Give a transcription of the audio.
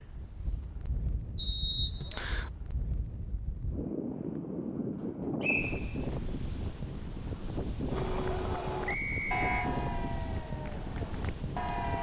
(no speech)